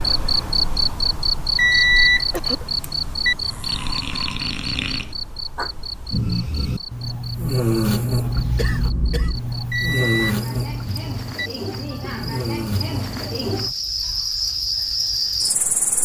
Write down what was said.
(no speech)